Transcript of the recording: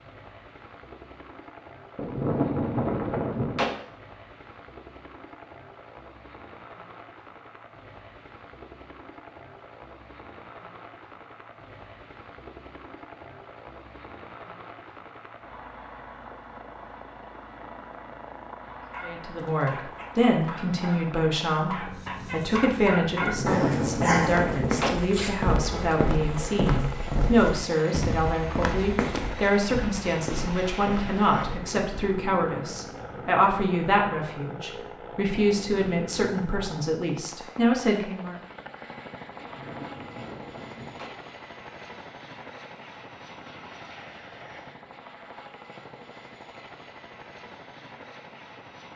To the board. Then, continued Beauchamp, I took advantage of the silence and the darkness to leave the house without being seen. No, sir, said Albert coldly, there are circumstances in which one cannot, except through cowardice. I offer you that refuge. Refuse to admit certain persons at least. Now, said King Mark.